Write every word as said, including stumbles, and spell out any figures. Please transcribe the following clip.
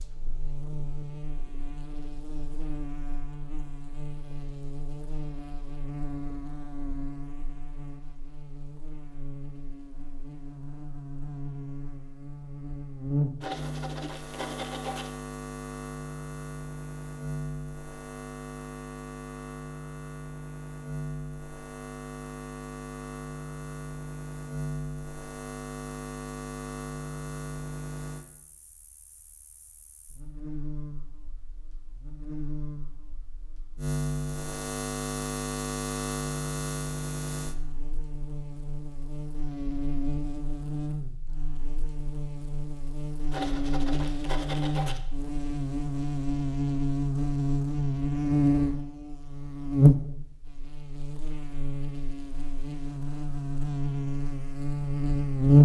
(no speech)